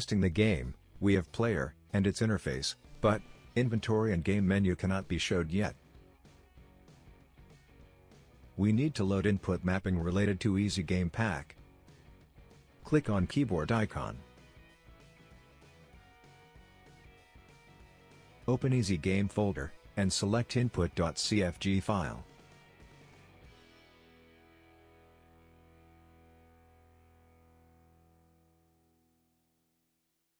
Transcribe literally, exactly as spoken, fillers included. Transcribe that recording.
The game, we have player, and its interface, but inventory and game menu cannot be showed yet. We need to load input mapping related to Easy Game Pack. Click on keyboard icon. Open Easy Game folder, and select input.cfg file.